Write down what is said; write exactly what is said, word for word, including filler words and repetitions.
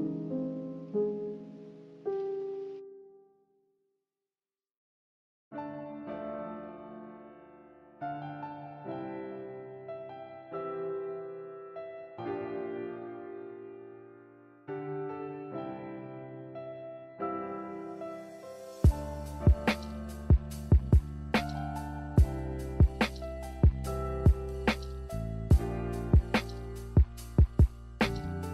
(no speech)